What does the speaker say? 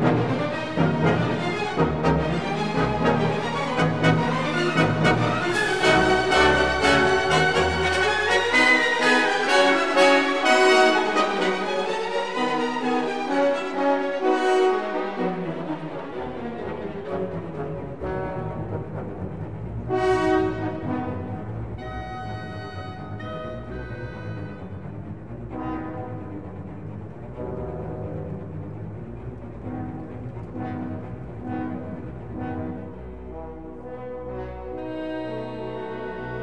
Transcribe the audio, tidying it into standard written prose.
(no speech)